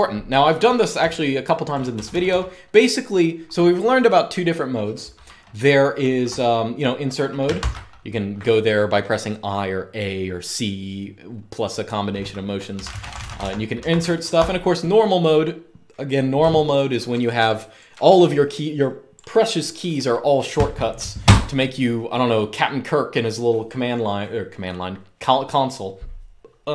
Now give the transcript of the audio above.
important. Now, I've done this actually a couple times in this video. Basically, so we've learned about two different modes. There is, insert mode. You can go there by pressing I or A or C plus a combination of motions. And you can insert stuff. And of course, normal mode. Again, normal mode is when you have all of your precious keys are all shortcuts to make you, I don't know, Captain Kirk in his little command line console.